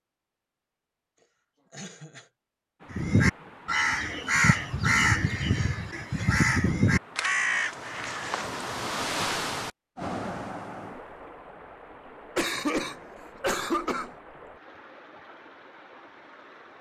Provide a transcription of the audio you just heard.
(no speech)